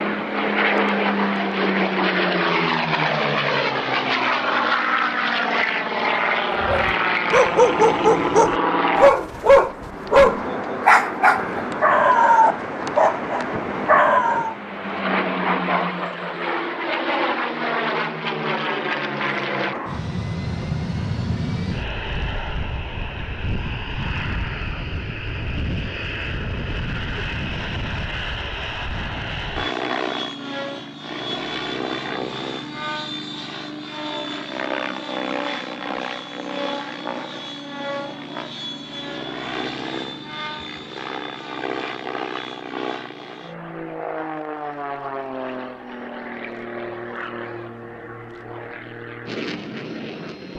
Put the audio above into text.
(no speech)